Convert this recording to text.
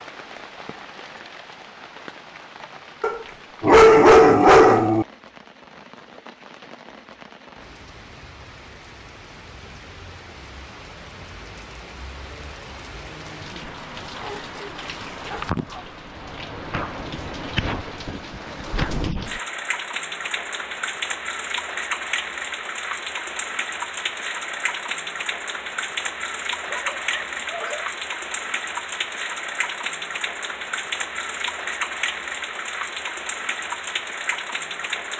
(no speech)